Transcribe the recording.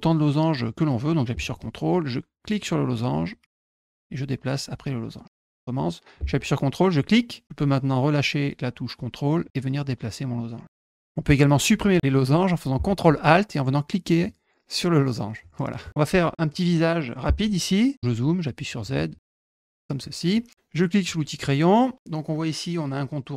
autant de losanges que l'on veut. Donc j'appuie sur CTRL, je clique sur le losange et je déplace après le losange. Je commence, j'appuie sur CTRL, je clique. Je peux maintenant relâcher la touche CTRL et venir déplacer mon losange. On peut également supprimer les losanges en faisant CTRL-ALT et en venant cliquer sur le losange. Voilà. On va faire un petit visage rapide ici. Je zoome, j'appuie sur Z, comme ceci. Je clique sur l'outil crayon. Donc on voit ici, on a un contour